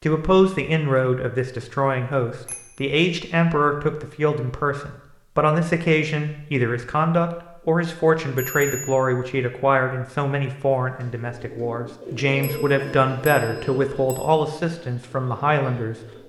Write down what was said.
To oppose the inroad of this destroying host, the aged emperor took the field in person, but on this occasion, either his conduct or his fortune betrayed the glory which he had acquired in so many foreign and domestic wars. James would have done better to withhold all assistance from the Highlanders